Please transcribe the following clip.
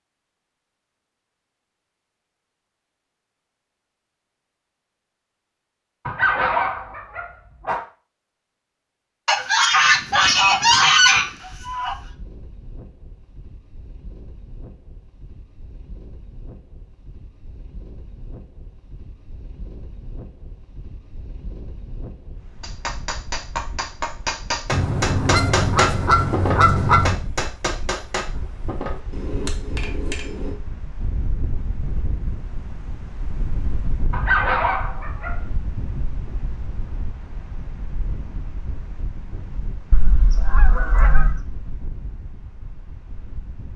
(no speech)